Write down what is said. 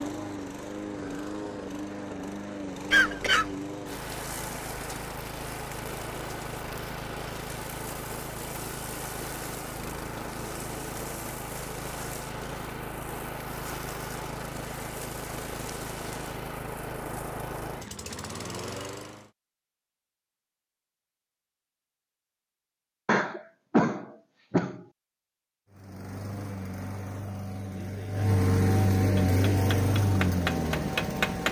(no speech)